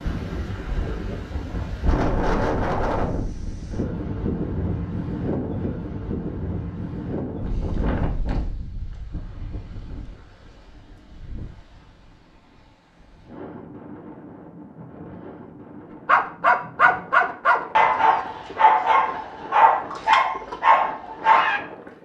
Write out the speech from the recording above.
(no speech)